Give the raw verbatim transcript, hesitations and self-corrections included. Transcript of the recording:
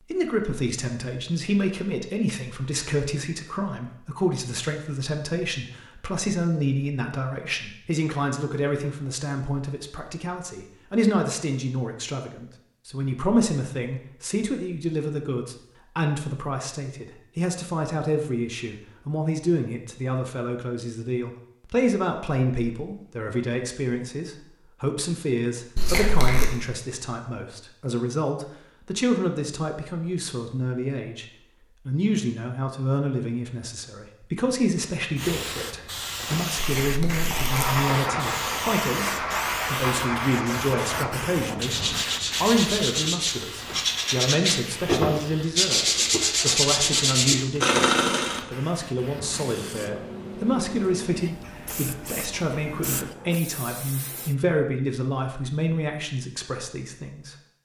In the grip of these temptations, he may commit anything from discourtesy to crime, according to the strength of the temptation, plus his own leaning in that direction. He's inclined to look at everything from the standpoint of its practicality, and is neither stingy nor extravagant. So when you promise him a thing, see to it that you deliver the goods, and for the price stated. He has to fight out every issue, and while he's doing it, the other fellow closes the deal. Play is about plain people, their everyday experiences, hopes and fears, are the kind that interest this type most. As a result, the children of this type become useful at an early age, and usually know how to earn a living if necessary. Because he is especially built for it, the muscular is more active than any other type. Fighters, and those who really enjoy a scrap occasionally, are invariably musculars. The alimentive specialises in desserts, the thoracic in unusual dishes, but the muscular wants solid fare. The muscular is fitted with the best travelling equipment of any type and invariably lives a life whose main reactions express these things.